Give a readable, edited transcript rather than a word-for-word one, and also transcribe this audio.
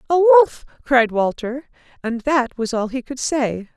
"A wolf!" cried Walter, and that was all he could say.